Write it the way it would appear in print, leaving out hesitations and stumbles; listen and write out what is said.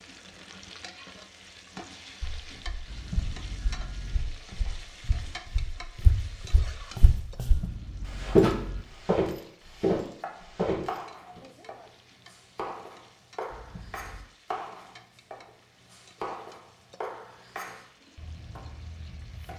(no speech)